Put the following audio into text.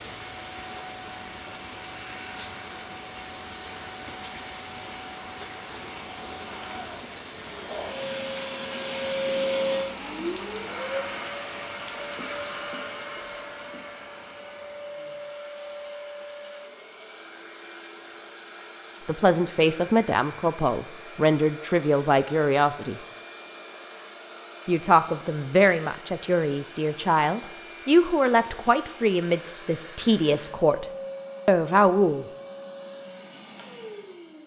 The pleasant face of Madame Cropole, rendered trivial by curiosity. You talk of them very much at your ease, dear child, you who are left quite free amidst this tedious court. Raoul.